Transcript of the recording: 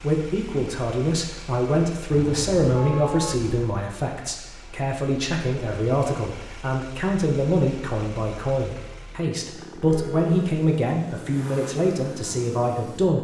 With equal tardiness, I went through the ceremony of receiving my effects, carefully checking every article, and counting the money coin by coin. Haste, but when he came again a few minutes later to see if I had done